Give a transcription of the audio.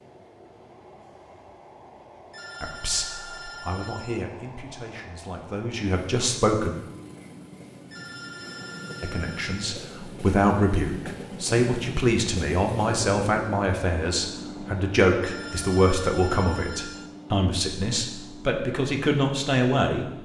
Perhaps I will not hear imputations like those you have just spoken. Connections without rebuke. Say what you please to me of myself and my affairs, and a joke is the worst that will come of it. Time of sickness, but because he could not stay away,